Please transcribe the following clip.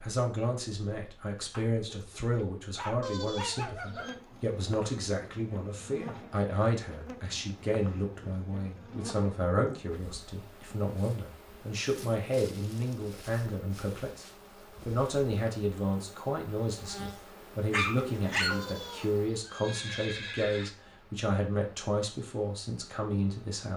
As our glances met, I experienced a thrill which was hardly one of sympathy, yet was not exactly one of fear. I eyed her as she again looked my way, with some of her own curiosity, if not wonder, and shook my head in mingled anger and perplexity. For not only had he advanced quite noiselessly, but he was looking at me with that curious, concentrated gaze which I had met twice before since coming into this house.